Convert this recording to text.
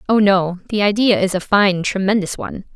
Oh no, the idea is a fine, tremendous one.